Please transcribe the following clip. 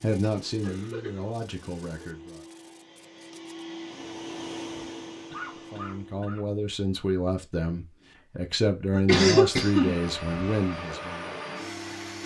Have not seen a meteorological record. Fine, calm weather since we left them, except during the last 3 days when wind has been